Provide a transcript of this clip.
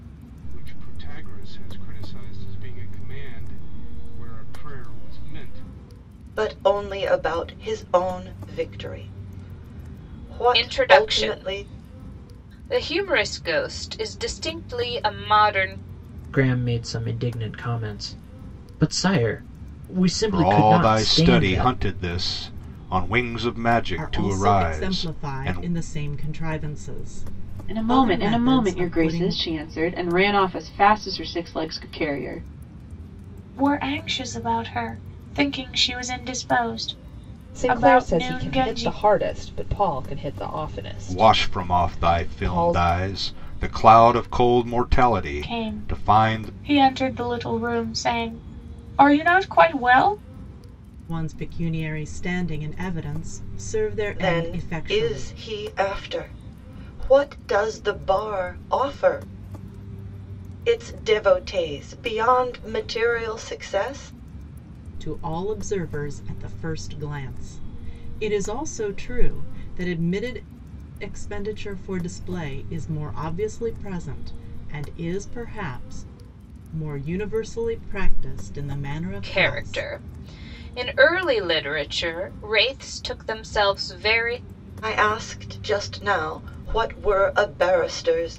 which Protagoras has criticized as being a command where a prayer was meant. But only about his own victory. What Introduction. Ultimately... The humorous ghost is distinctly a modern... Graham made some indignant comments. But sire, we simply could not thy study that. Hunted this, on wings of magic are to also arise. Exemplified in the same contrivances. In a moment, your graces, she answered, and ran off as fast as her 6 legs could carry her. We're anxious about her, thinking she was indisposed. St. Clair says he can hit the hardest, but Paul can hit the oftenest. Wash from off thy film dyes the cloud of cold mortality came to find... He entered the little room, saying, "Are you not quite well?" One's pecuniary standing and evidence serve their end effectually. Is he after? What does the bar offer? Its devotees beyond material success? To all observers at the first glance. It is also true that admitted expenditure for display is more obviously present and is perhaps more universally practiced in the manner of character. In early literature, wraiths took themselves very... I asked just now what were a barrister's